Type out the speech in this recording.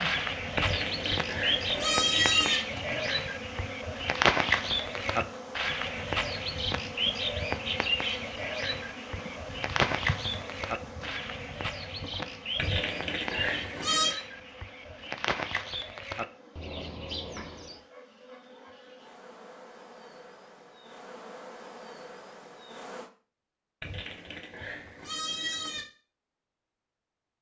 (no speech)